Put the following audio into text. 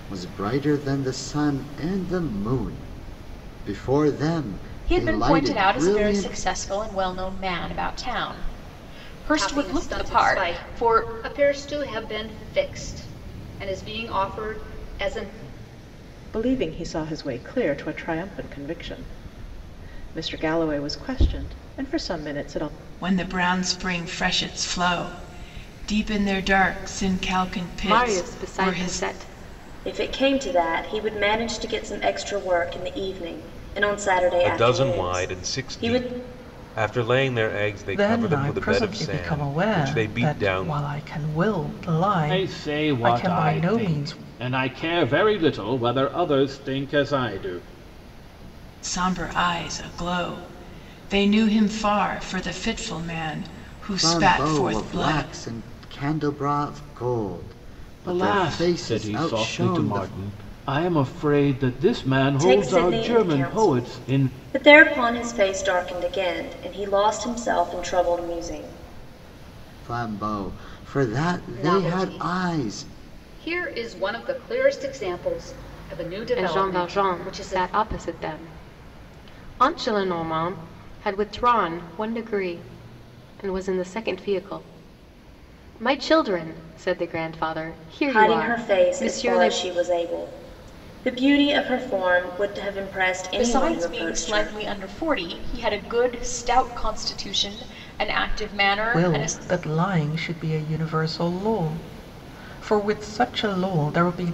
was brighter than the sun and the moon. Before them, he had been pointed out as a very successful and well-known man about town. Hurstwood looked the part, for appears to have been fixed, and is being offered as an... Believing he saw his way clear to a triumphant conviction. Mr. Galloway was questioned, and for some minutes it all... When the brown spring freshets flow, deep in their dark, sin-calcined pits, Marius beside Cosette. If it came to that, he would manage to get some extra work in the evening, and on Saturday afternoons. A dozen wide and 6 deep. After laying their eggs, they cover them with a bed of sand, which they beat down. While I can will the lie, I say what I can by no means, and I care very little whether others think as I do. Somber eyes aglow. They knew him far for the fitful man who spat forth blood. And candelabra of gold. Alas, said he softly to Martin, I am afraid that this man holds our German poets in... But thereupon his face darkened again, and he lost himself in troubled musing. Flambeau, for that they had eyes. Here is one of the clearest examples of a new development. And Jean Valjean, which sat opposite them. Aunt Gillenormand had withdrawn 1 degree, and was in the second vehicle. My children, said the grandfather, here you are. Hiding her face as far as she was able. The beauty of her form would have impressed anyone. Besides being slightly under 40, he had a good, stout constitution, an active manner, and that lying should be a universal law. For with such a law there will be